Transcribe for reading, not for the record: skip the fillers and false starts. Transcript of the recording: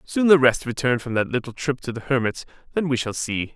Soon the rest return from that little trip to the hermits, then we shall see.